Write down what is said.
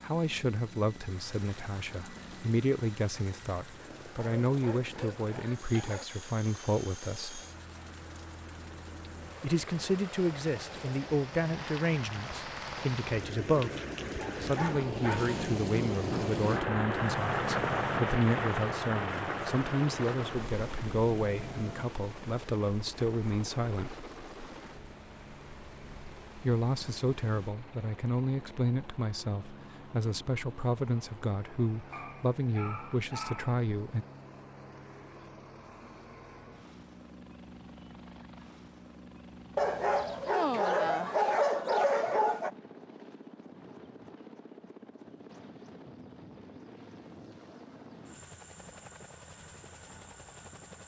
"How I should have loved him," said Natásha, immediately guessing his thought, "but I know you wish to avoid any pretext for finding fault with us." It is considered to exist in the organic derangements indicated above. Suddenly he hurried through the waiting room to the door to Manton's office, opening it without ceremony. Sometimes the others would get up and go away, and the couple, left alone, still remained silent. "Your loss is so terrible that I can only explain it to myself as a special providence of God who, loving you, wishes to try you and